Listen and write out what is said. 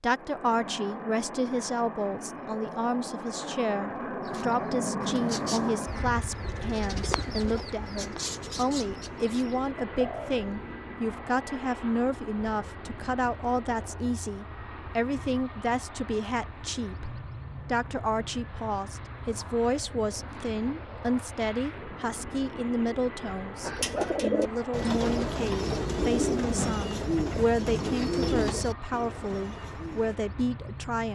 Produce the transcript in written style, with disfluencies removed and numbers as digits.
Dr. Archie rested his elbows on the arms of his chair, dropped his chin on his clasped hands, and looked at her. Only, if you want a big thing, you've got to have nerve enough to cut out all that's easy. Everything that's to be had cheap. Dr. Archie paused. His voice was thin, unsteady, husky in the middle tones. In a little morning cave, facing the sun, where they came to her so powerfully, where they beat a triumph.